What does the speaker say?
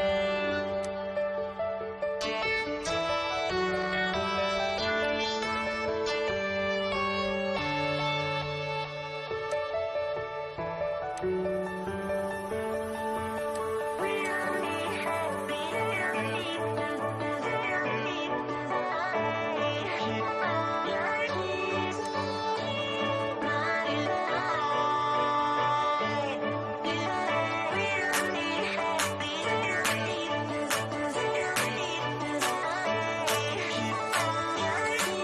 (no speech)